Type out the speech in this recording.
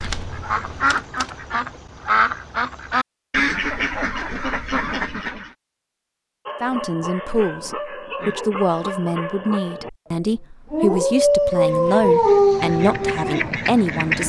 Fountains and pools, which the world of men would need. Andy, who was used to playing alone and not having anyone to